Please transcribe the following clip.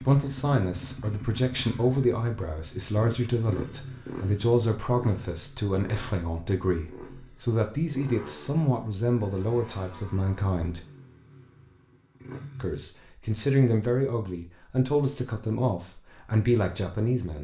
The frontal sinus, or the projection over the eyebrows, is largely developed, and the jaws are prognathous to an effrayant degree, so that these idiots somewhat resemble the lower types of mankind. Considering them very ugly, and told us to cut them off, and be like Japanese men.